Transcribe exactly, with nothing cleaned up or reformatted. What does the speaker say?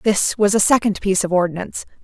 This was a second piece of ordnance,